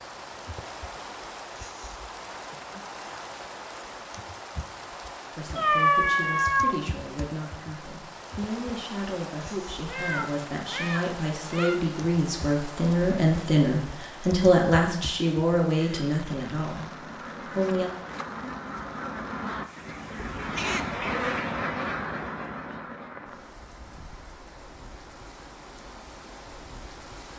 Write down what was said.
For something which she was pretty sure would not happen. The only shadow of a hope she had was that she might by slow degrees grow thinner and thinner, until at last she wore away to nothing at all. Only